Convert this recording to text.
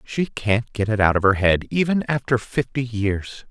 She can't get it out of her head even after 50 years.